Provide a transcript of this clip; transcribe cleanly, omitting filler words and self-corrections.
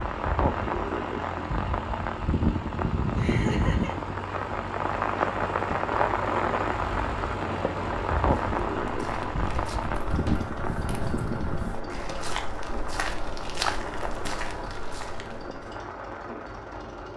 (no speech)